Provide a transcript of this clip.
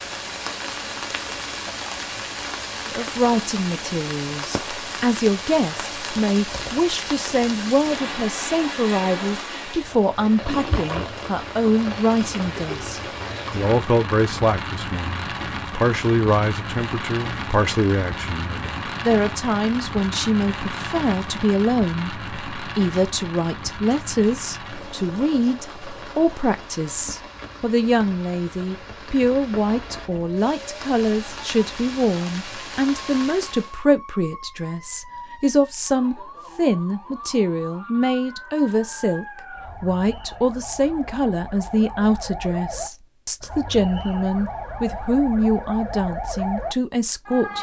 of writing materials, as your guest may wish to send word of her safe arrival before unpacking her own writing desk. We all felt very slack this morning. Partially rise of temperature, partially reaction, no doubt. There are times when she may prefer to be alone, either to write letters, to read, or practice. For the young lady, pure white or light colours should be worn, and the most appropriate dress is of some thin material made over silk, white or the same colour as the outer dress. Ask the gentleman with whom you are dancing to escort